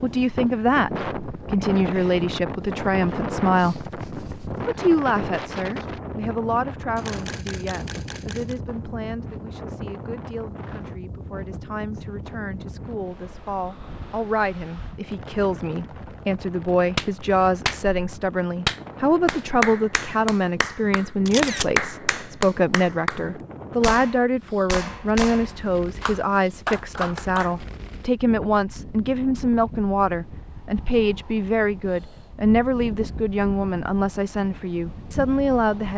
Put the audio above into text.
What do you think of that?" continued her ladyship with a triumphant smile. "What do you laugh at, sir? We have a lot of travelling to do yet, as it has been planned that we shall see a good deal of the country before it is time to return to school this fall." "I'll ride him, if he kills me," answered the boy, his jaws setting stubbornly. "How about the trouble that the cattlemen experience when near the place?" spoke up Ned Rector. The lad darted forward, running on his toes, his eyes fixed on the saddle. "Take him at once, and give him some milk and water. And, page, be very good, and never leave this good young woman unless I send for you." He suddenly allowed the